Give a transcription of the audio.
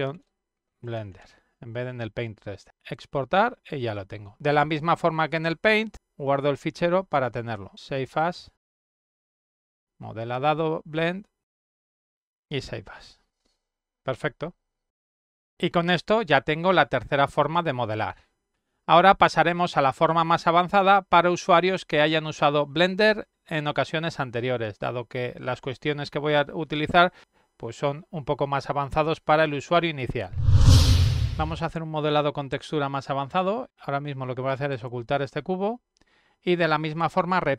Blender en vez de en el Paint 3D. Exportar y ya lo tengo. De la misma forma que en el Paint, guardo el fichero para tenerlo. Save as, modelado, blend y save as. Perfecto. Y con esto ya tengo la tercera forma de modelar. Ahora pasaremos a la forma más avanzada para usuarios que hayan usado Blender en ocasiones anteriores, dado que las cuestiones que voy a utilizar pues son un poco más avanzados para el usuario inicial. Vamos a hacer un modelado con textura más avanzado. Ahora mismo lo que voy a hacer es ocultar este cubo y de la misma forma